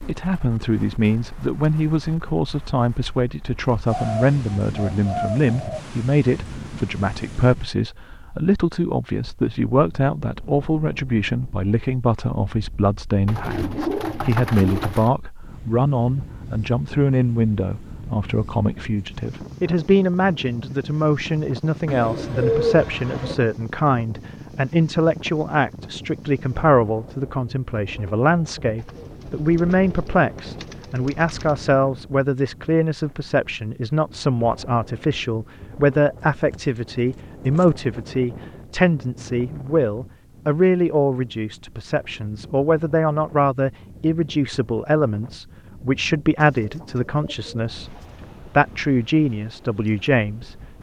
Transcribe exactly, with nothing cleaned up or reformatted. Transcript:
It happened through these means that when he was in course of time persuaded to trot up and rend the murderer limb from limb, he made it, for dramatic purposes, a little too obvious that he worked out that awful retribution by licking butter off his blood-stained hands. He had merely to bark, run on, and jump through an inn window after a comic fugitive. It has been imagined that emotion is nothing else than a perception of a certain kind, an intellectual act strictly comparable to the contemplation of a landscape. But we remain perplexed, and we ask ourselves whether this clearness of perception is not somewhat artificial, whether affectivity, emotivity, tendency, will, are really all reduced to perceptions, or whether they are not rather irreducible elements which should be added to the consciousness that true genius, W. James,